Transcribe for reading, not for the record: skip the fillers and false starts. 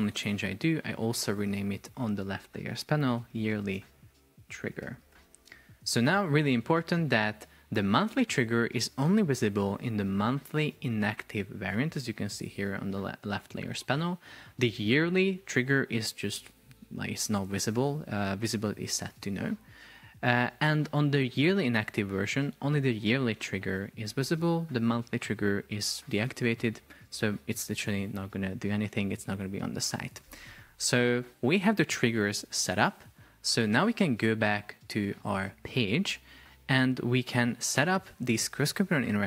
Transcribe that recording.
only change I do, I also rename it on the left layers panel, yearly trigger. So now really important that the monthly trigger is only visible in the monthly inactive variant, as you can see here on the left layers panel. The yearly trigger is just like it's not visible, visibility is set to no. And on the yearly inactive version, only the yearly trigger is visible, the monthly trigger is deactivated, so it's literally not going to do anything, it's not going to be on the site. So we have the triggers set up, so now we can go back to our page and we can set up these cross-component interactions